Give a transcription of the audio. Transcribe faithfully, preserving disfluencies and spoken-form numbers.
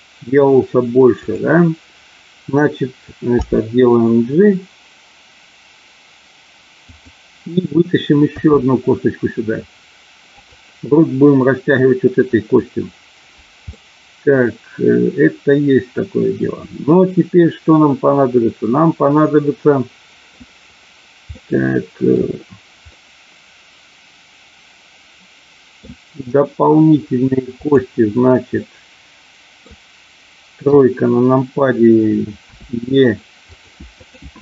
делался больше, да? Значит, это делаем G. И вытащим еще одну косточку сюда. Вдруг будем растягивать вот этой костью. Так, это есть такое дело. Но теперь что нам понадобится? Нам понадобится... Так, дополнительные кости, значит, тройка на нампаде Е